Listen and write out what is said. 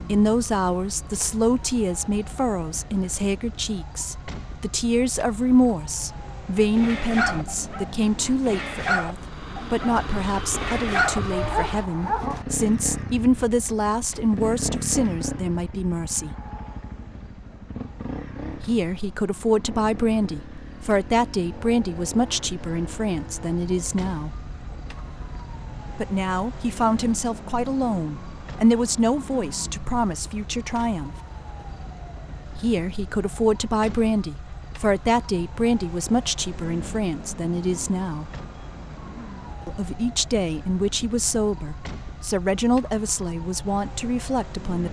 In those hours, the slow tears made furrows in his haggard cheeks, the tears of remorse, vain repentance that came too late for earth, but not perhaps utterly too late for heaven, since even for this last and worst of sinners there might be mercy. Here he could afford to buy brandy, for at that date brandy was much cheaper in France than it is now. But now he found himself quite alone, and there was no voice to promise future triumph. Here he could afford to buy brandy, for at that date brandy was much cheaper in France than it is now. Of each day in which he was sober, Sir Reginald Eversleigh was wont to reflect upon the